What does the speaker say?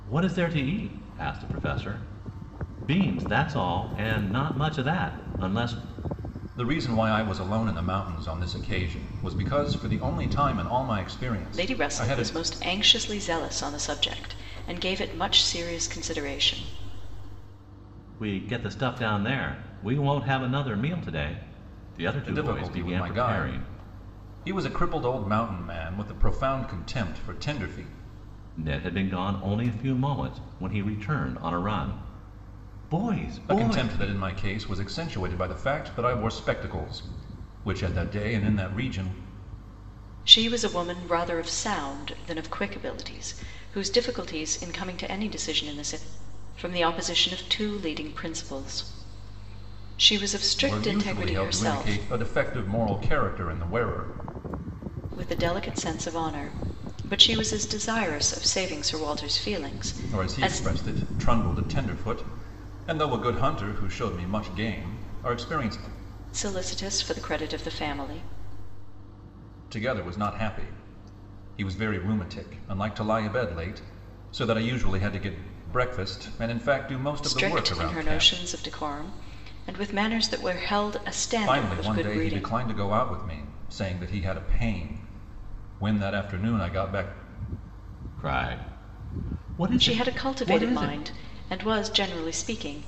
What is there to eat? Asked the professor. Beans, that's all, and not much of that, unless... The reason why I was alone in the mountains on this occasion was because, for the only time in all my experience... Lady Russell was most anxiously zealous on the subject, and gave it much serious consideration. We get the stuff down there. We won't have another meal today. The other two boys began preparing. He was a crippled old mountain man with a profound contempt for tenderfeet. Ned had been gone only a few moments when he returned on a run. Boys! A contempt that in my case was accentuated by the fact that I wore spectacles, which at that day and in that region... She was a woman rather of sound than of quick abilities, whose difficulties in coming to any decision in this from the opposition of two leading principles. She was of strict integrity herself, a defective moral character in the wearer, with a delicate sense of honor, but she was as desirous of saving Sir Walter's feelings, or as he expressed it, trundled a tenderfoot, and though a good hunter who showed me much game, our experience solicitous for the credit of the family. Together was not happy. He was very rheumatic and liked to lie abed late, so that I usually had to get breakfast and in fact do most of the work around camp. Strict in her notions of decorum, and with manners that were held a standard of good breeding. Finally, one day he declined to go out with me, saying that he had a pain. When that afternoon I got back... Cried. What is it? She had a cultivated mind, and was, generally speaking,